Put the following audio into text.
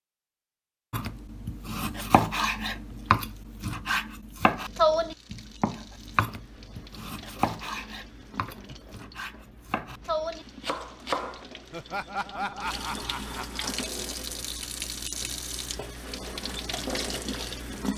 (no speech)